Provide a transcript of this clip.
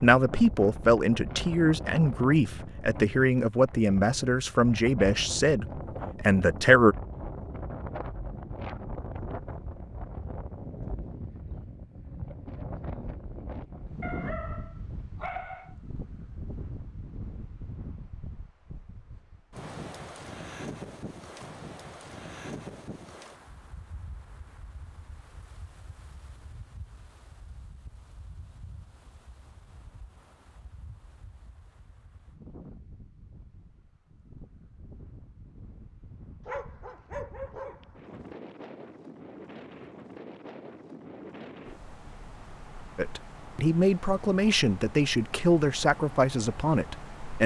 Now the people fell into tears and grief at the hearing of what the ambassadors from Jabesh said, and the terror he made proclamation that they should kill their sacrifices upon it,